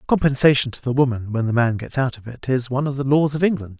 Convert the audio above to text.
Compensation to the woman when the man gets out of it is one of the laws of England.